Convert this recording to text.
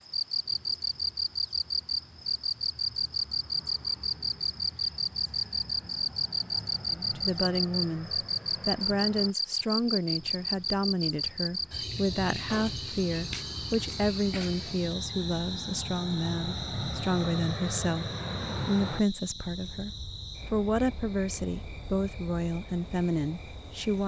To the budding woman, that Brandon's stronger nature had dominated her with that half-fear which every woman feels who loves a strong man, stronger than herself, in the princess part of her. For what a perversity, both royal and feminine, she